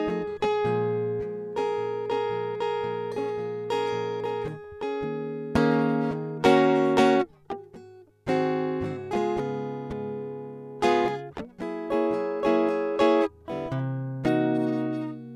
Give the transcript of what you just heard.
(no speech)